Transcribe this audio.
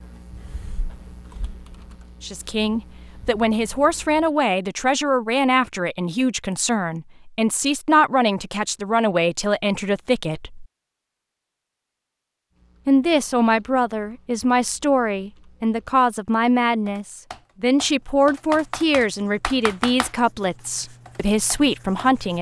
King, that when his horse ran away, the treasurer ran after it in huge concern, and ceased not running to catch the runaway till it entered a thicket. And this, O my brother, is my story, and the cause of my madness. Then she poured forth tears and repeated these couplets, with his suite from hunting